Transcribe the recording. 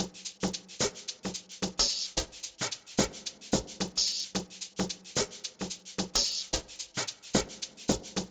(no speech)